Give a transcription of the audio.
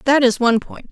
That is one point.